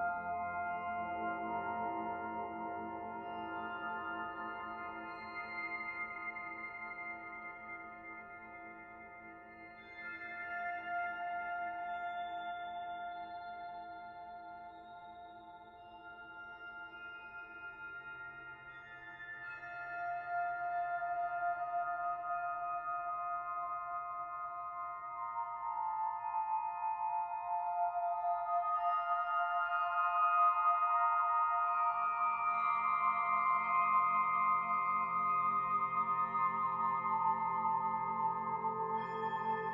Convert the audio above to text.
(no speech)